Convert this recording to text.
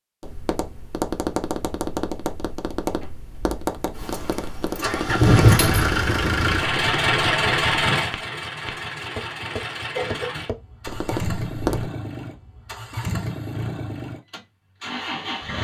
(no speech)